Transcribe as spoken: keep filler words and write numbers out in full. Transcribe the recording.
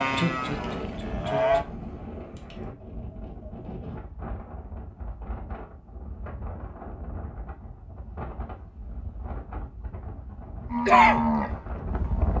(no speech)